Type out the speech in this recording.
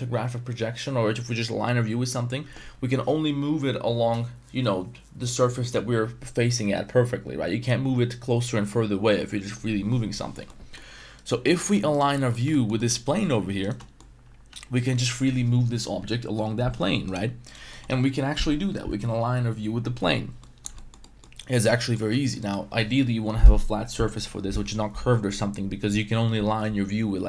graphic projection, or if we just line of view with something, we can only move it along, you know, the surface that we're facing at perfectly, right? You can't move it closer and further away if you're just really moving something. So if we align our view with this plane over here, we can just freely move this object along that plane, right? And we can actually do that. We can align our view with the plane. It's actually very easy. Now, ideally, you want to have a flat surface for this, which is not curved or something, because you can only align your view with like